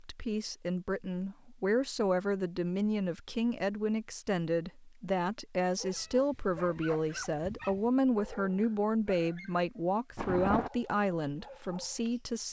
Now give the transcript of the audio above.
peace in Britain wheresoever the dominion of King Edwin extended, that, as is still proverbially said, a woman with her new born babe might walk throughout the island from sea to sea.